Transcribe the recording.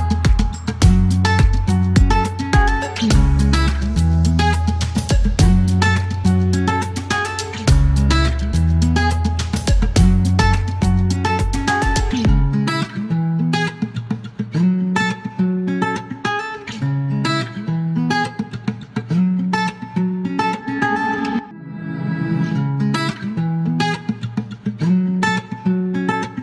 (no speech)